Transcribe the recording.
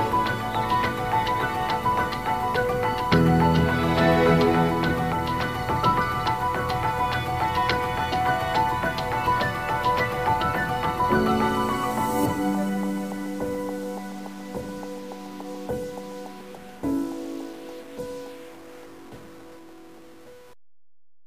(no speech)